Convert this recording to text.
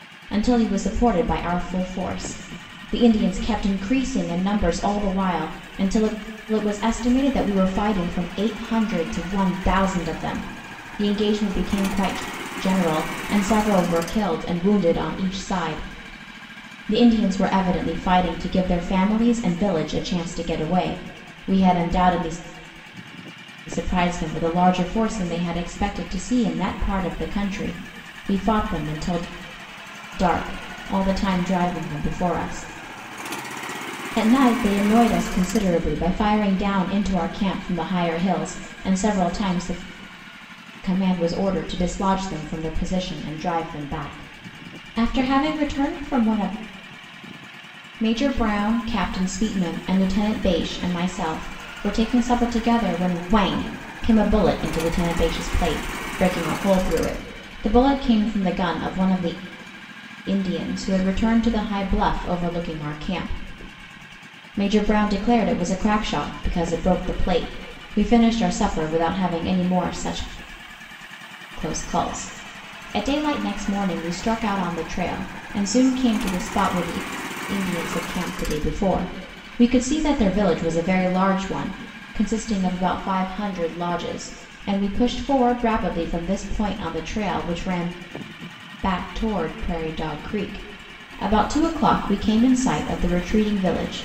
until he was supported by our full force. The Indians kept increasing in numbers all the while, until it was estimated that we were fighting from 800 to 1,000 of them. The engagement became quite general, and several were killed and wounded on each side. The Indians were evidently fighting to give their families and village a chance to get away. We had undoubtedly surprised them with a larger force than they had expected to see in that part of the country. We fought them until dark, all the time driving them before us. At night they annoyed us considerably by firing down into our camp from the higher hills, and several times the command was ordered to dislodge them from their position and drive them back. After having returned from one of Major Brown, Captain Sweetman, and Lieutenant Bache and myself were taking supper together when whang came a bullet into Lieutenant Bache's plate, breaking a hole through it. The bullet came from the gun of one of the Indians who had returned to the high bluff overlooking our camp. Major Brown declared it was a crack shot because it broke the plate. We finished our supper without having any more such close calls. At daylight next morning we struck out on the trail, and soon came to the spot where the Indians had camped the day before. We could see that their village was a very large one, consisting of about 500 lodges, and we pushed forward rapidly from this point on the trail which ran back toward Prairie Dog Creek. About 2 o'clock we came in sight of the retreating village.